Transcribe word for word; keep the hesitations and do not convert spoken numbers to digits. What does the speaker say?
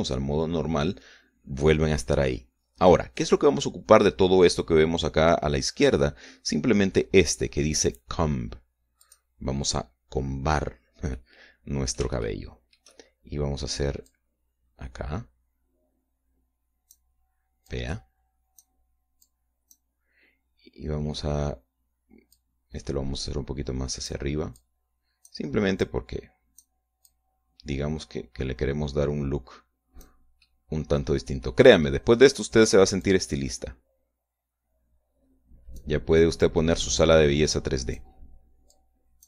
al modo normal, vuelven a estar ahí. Ahora, ¿qué es lo que vamos a ocupar de todo esto que vemos acá a la izquierda? Simplemente este que dice comb. Vamos a combar nuestro cabello. Y vamos a hacer acá. Vea. Y vamos a... Este lo vamos a hacer un poquito más hacia arriba. Simplemente porque... Digamos que, que le queremos dar un look un tanto distinto. Créanme, después de esto usted se va a sentir estilista. Ya puede usted poner su sala de belleza tres D.